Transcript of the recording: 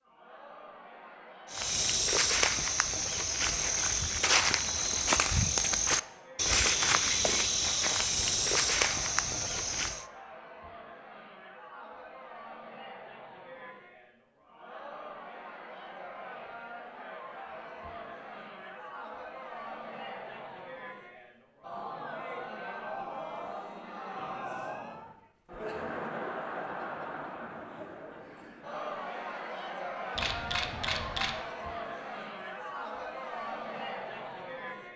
(no speech)